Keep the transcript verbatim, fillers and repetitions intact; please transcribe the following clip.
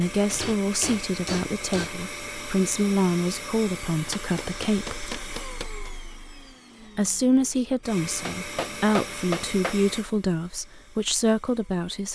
The guests were all seated about the table. Prince Milan was called upon to cut the cake. As soon as he had done so, out flew two beautiful doves, which circled about his